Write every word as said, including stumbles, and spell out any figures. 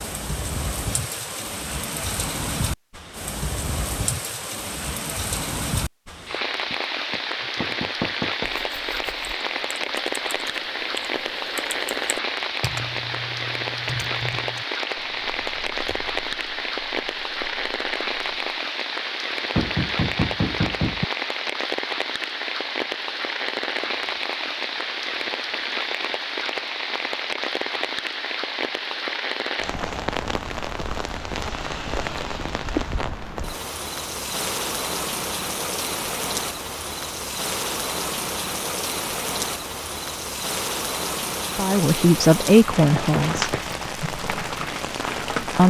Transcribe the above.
Were heaps of acorn hulls. On